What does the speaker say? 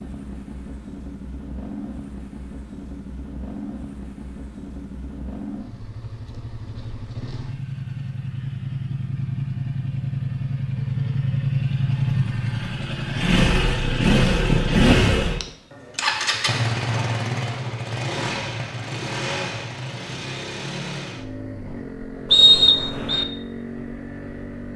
(no speech)